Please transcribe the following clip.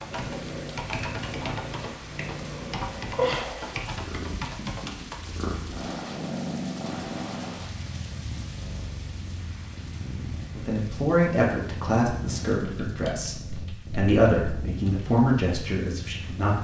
with an imploring effort to clasp the skirt of her dress, and the other making the former gesture as if she could not